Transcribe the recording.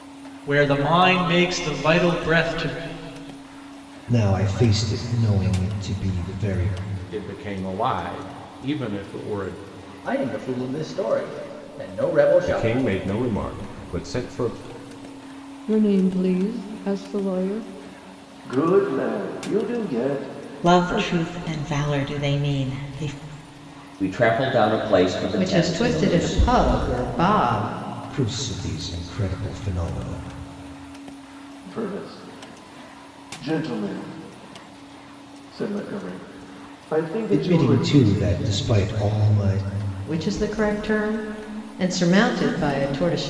where the mind makes the vital breath to... Now I faced it, knowing it to be the very... It became alive, even if it were... I am the fool in this story, and no rebel shall... The king made no remark, but sent for... Your name, please, asked the lawyer. Good lad, you'll do yet. Love, truth, and valor do they mean. We trampled down a place for the which is twisted as a pug or a bob. Proofs of these incredible phenomena. Purvis. Gentlemen, said Montgomery, I think that admitting too that despite all my... Which is the correct term? And surmounted by a tortoise